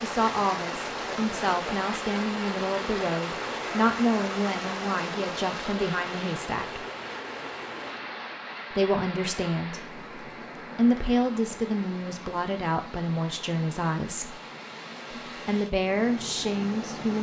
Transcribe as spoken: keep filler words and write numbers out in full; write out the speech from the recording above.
He saw Alvis himself now standing in the middle of the road, not knowing when and why he had jumped from behind the haystack. They will understand. And the pale disk of the moon was blotted out by the moisture in his eyes. And the bare, shamed human